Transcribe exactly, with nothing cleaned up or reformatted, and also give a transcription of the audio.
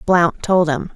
Blount told him.